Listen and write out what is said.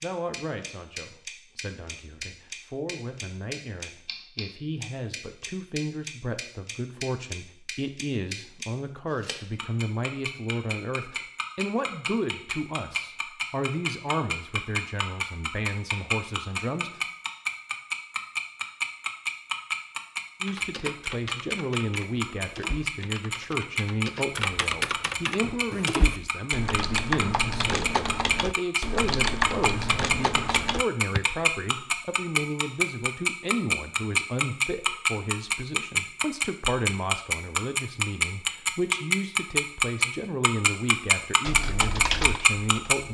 Thou art right, Sancho, said Don Quixote, for with a knight-errant, if he has but 2 fingers' breadth of good fortune, it is on the cards to become the mightiest lord on earth. And what good to us are these armies with their generals and bands and horses and drums, used to take place generally in the week after Easter near the church in the opening row. The emperor engages them, and they begin to serve. But they explain that the clothes have the extraordinary property of remaining invisible to anyone who is unfit for his position. I once took part in Moscow in a religious meeting which used to take place generally in the week after Easter near the church in the opening